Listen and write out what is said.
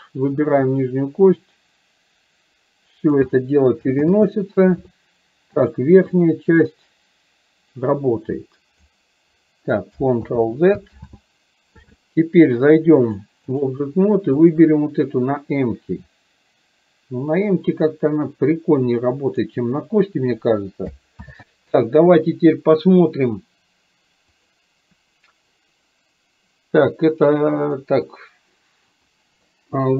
Выбираем нижнюю кость. Все это дело переносится. Так, верхняя часть работает. Так, Ctrl-Z. Теперь зайдем в Object Mode и выберем вот эту на Empty. Но на Empty как-то она прикольнее работает, чем на кости, мне кажется. Так, давайте теперь посмотрим. Так, это так.